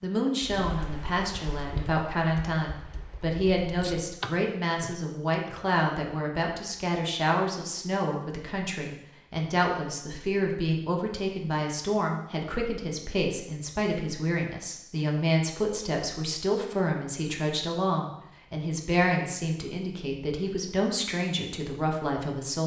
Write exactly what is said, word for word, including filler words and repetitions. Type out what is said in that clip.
The moon shone on the pasture land about Carentan, but he had noticed great masses of white cloud that were about to scatter showers of snow over the country, and doubtless the fear of being overtaken by a storm had quickened his pace in spite of his weariness. The young man's footsteps were still firm as he trudged along, and his bearing seemed to indicate that he was no stranger to the rough life of a soldier.